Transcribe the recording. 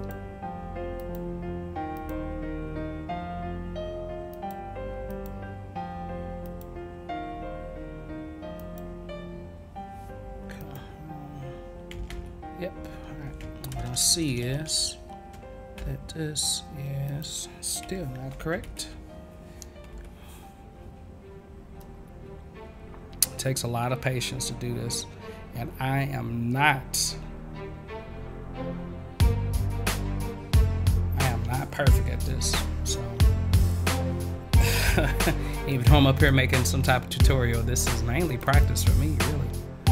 Yep. What I see is that this is still not correct. It takes a lot of patience to do this, and I am not perfect at this, so even though I'm up here making some type of tutorial, this is mainly practice for me, really.